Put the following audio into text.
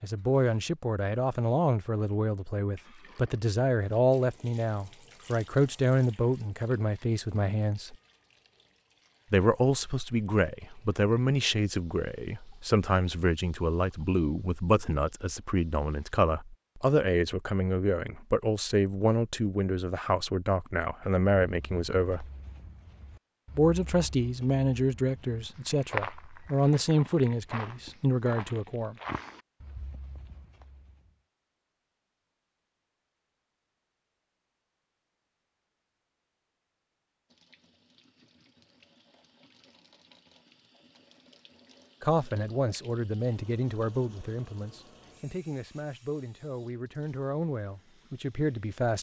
As a boy on shipboard I had often longed for a little whale to play with, but the desire had all left me now, for I crouched down in the boat and covered my face with my hands. They were all supposed to be gray, but there were many shades of gray, sometimes verging to a light blue with butternut as the predominant color. Other aides were coming or going, but all save 1 or 2 windows of the house were dark now, and the merrymaking was over. Boards of trustees, managers, directors, etc. are on the same footing as committees in regard to a quorum. Coffin at once ordered the men to get into our boat with their implements, and taking the smashed boat in tow, we returned to our own whale, which appeared to be fast